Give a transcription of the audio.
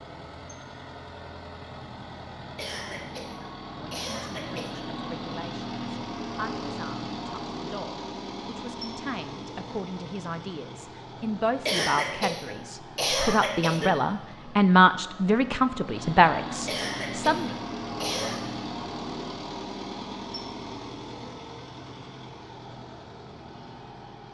under his arm tucked the dog, which was contained, according to his ideas, in both the above categories, put up the umbrella, and marched very comfortably to barracks. Suddenly,